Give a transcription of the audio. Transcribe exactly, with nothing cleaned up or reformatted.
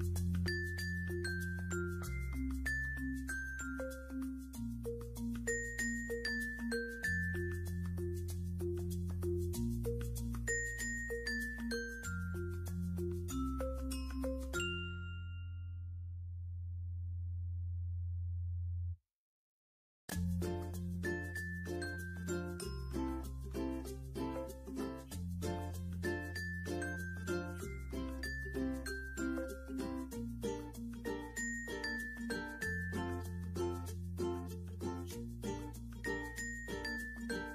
(no speech)